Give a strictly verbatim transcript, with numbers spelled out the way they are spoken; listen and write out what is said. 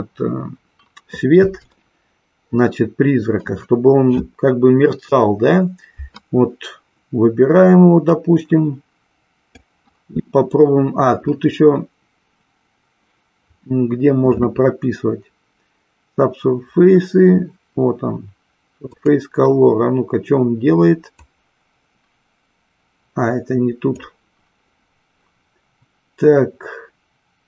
свет, значит, призрака, чтобы он как бы мерцал, да. Вот выбираем его, допустим, и попробуем. А, тут еще где можно прописывать subsurface. Вот он, Surface Color. А ну-ка, что он делает? А, это не тут. Так,